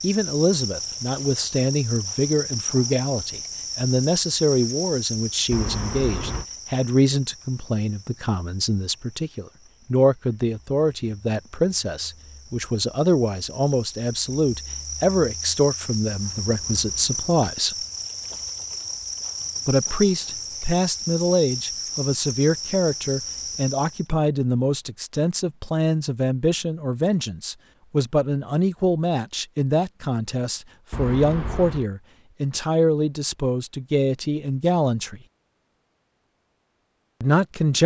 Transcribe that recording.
Even Elizabeth, notwithstanding her vigor and frugality, and the necessary wars in which she was engaged, had reason to complain of the commons in this particular; nor could the authority of that princess, which was otherwise almost absolute, ever extort from them the requisite supplies. But a priest, past middle age, of a severe character, and occupied in the most extensive plans of ambition or vengeance, was but an unequal match in that contest for a young courtier entirely disposed to gaiety and gallantry.